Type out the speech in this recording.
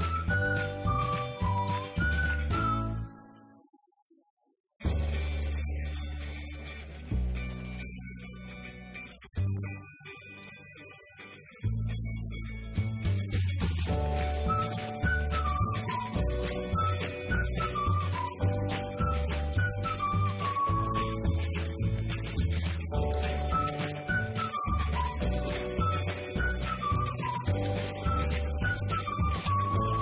(no speech)